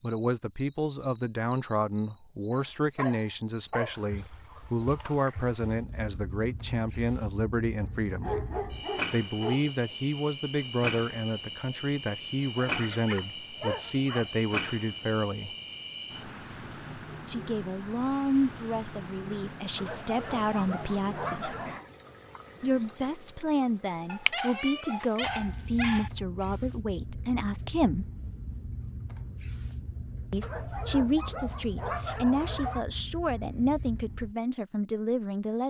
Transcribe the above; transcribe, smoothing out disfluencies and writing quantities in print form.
but it was the peoples of the downtrodden, war-stricken nations especially, who looked to our president as the great champion of liberty and freedom. They believed that he was the big brother and that the country that he represented would see that they were treated fairly. She gave a long breath of relief as she stepped out on the piazza. Your best plan, then, will be to go and see Mr. Robert Waite and ask him. She reached the street, and now she felt sure that nothing could prevent her from delivering the letter.